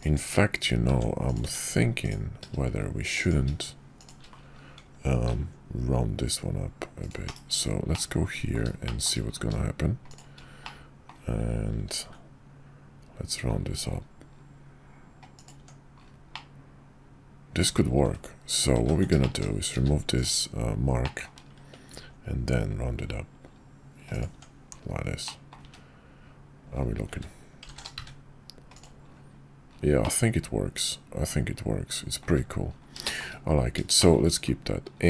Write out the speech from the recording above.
In fact, you know, I'm thinking whether we shouldn't round this one up a bit. So let's go here and see what's gonna happen. And let's round this up. This could work. So what we're gonna do is remove this mark and then round it up. Yeah, like this. How are we looking? Yeah, I think it works. I think it works. It's pretty cool. I like it. So let's keep that.